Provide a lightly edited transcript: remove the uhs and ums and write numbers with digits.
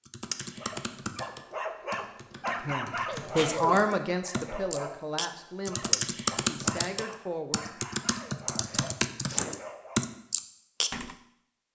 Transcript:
His arm against the pillar collapsed limply. He staggered forward.